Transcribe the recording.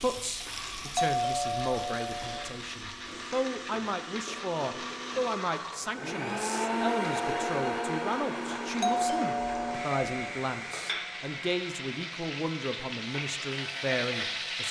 But, returned Mrs. Mowbray with hesitation, though I might sanction Miss Eleanor's betrothal to Ranald, she loves him, surprising glance, and gazed with equal wonder upon the ministering fairy,